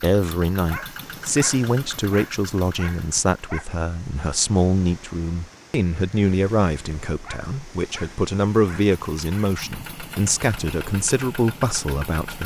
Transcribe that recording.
Every night, Sissy went to Rachel's lodging and sat with her in her small, neat room. Rain had newly arrived in Coketown, which had put a number of vehicles in motion and scattered a considerable bustle about the